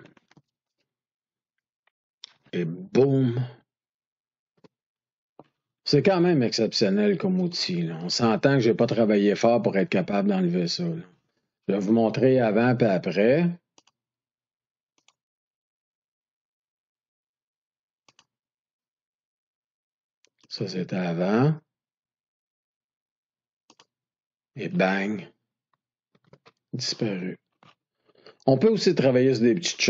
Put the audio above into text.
Et boum. C'est quand même exceptionnel comme outil. Là. On s'entend que je n'ai pas travaillé fort pour être capable d'enlever ça. Là. Je vais vous montrer avant et après. Ça, c'était avant. Et bang. Disparu. On peut aussi travailler sur des petites choses.